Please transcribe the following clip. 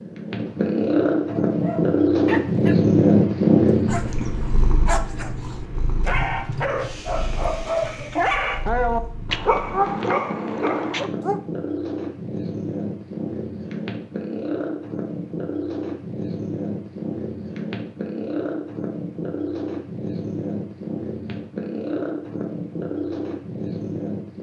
(no speech)